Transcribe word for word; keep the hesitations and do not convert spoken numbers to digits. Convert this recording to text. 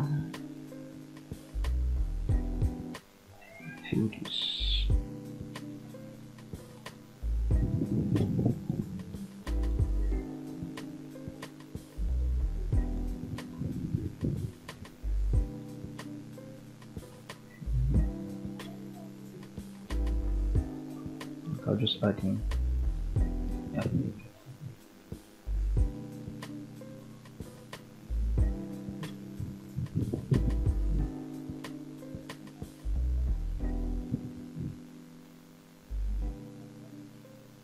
Fingers. I'll just add in. Yeah.